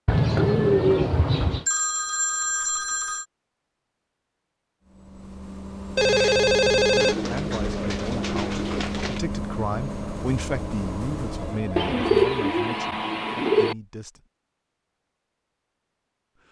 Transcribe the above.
Detected crime, or in fact the movements of men and any distance.